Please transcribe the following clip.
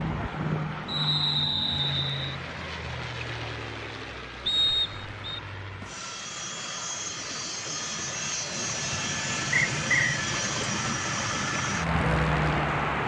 (no speech)